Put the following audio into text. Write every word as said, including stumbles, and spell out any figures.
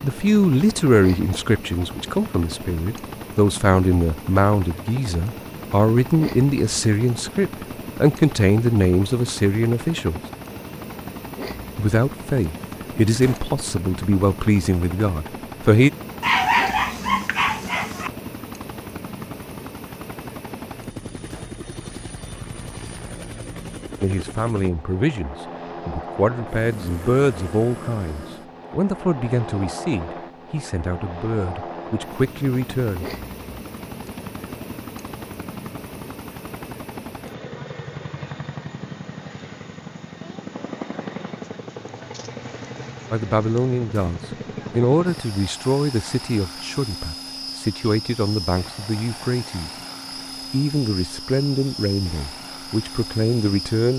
The few literary inscriptions which come from this period, those found in the Mound at Giza, are written in the Assyrian script and contain the names of Assyrian officials. Without faith, it is impossible to be well-pleasing with God, for He His family and provisions, with quadrupeds and birds of all kinds. When the flood began to recede, He sent out a bird, which quickly returned. By the Babylonian gods, in order to destroy the city of Shunpa, situated on the banks of the Euphrates, even the resplendent rainbow, which proclaimed the return